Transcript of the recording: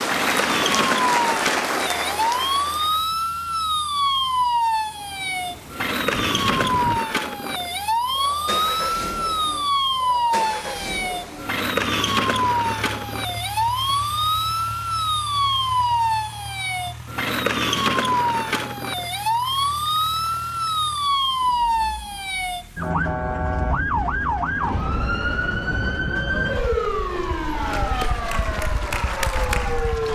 (no speech)